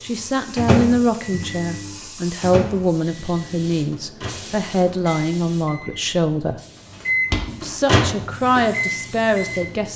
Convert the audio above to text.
She sat down in the rocking chair and held the woman upon her knees, her head lying on Margaret's shoulder. Such a cry of despair as they guessed